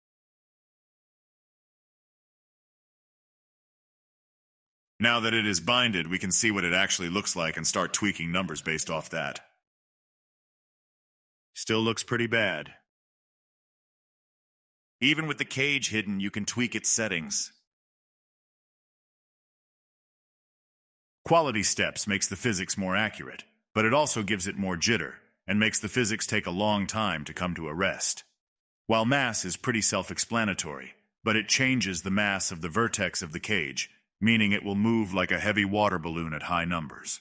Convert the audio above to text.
Now that it is binded, we can see what it actually looks like and start tweaking numbers based off that. Still looks pretty bad. Even with the cage hidden, you can tweak its settings. Quality steps makes the physics more accurate, but it also gives it more jitter and makes the physics take a long time to come to a rest. While mass is pretty self-explanatory, but it changes the mass of the vertex of the cage, meaning it will move like a heavy water balloon at high numbers.